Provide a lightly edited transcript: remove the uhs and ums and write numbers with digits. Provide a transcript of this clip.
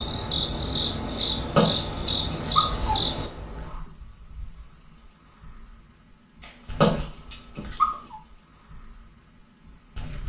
(no speech)